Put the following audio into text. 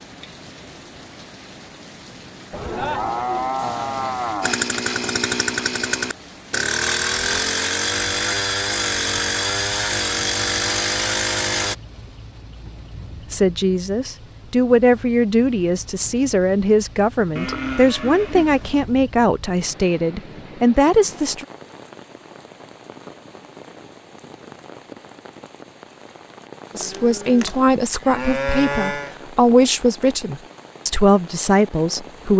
said Jesus. Do whatever your duty is to Caesar and his government. There's one thing I can't make out, I stated, and that is the was entwined a scrap of paper on which was written, 12 disciples who